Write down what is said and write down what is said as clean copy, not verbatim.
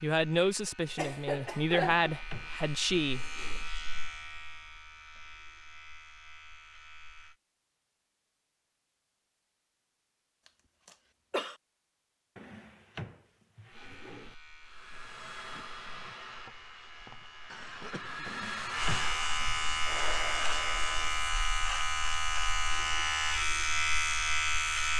You had no suspicion of me, neither had she.